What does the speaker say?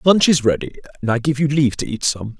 Lunch is ready, and I give you leave to eat some.